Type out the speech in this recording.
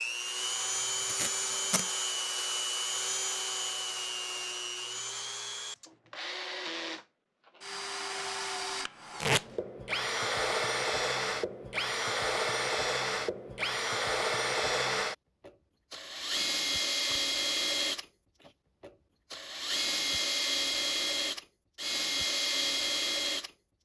(no speech)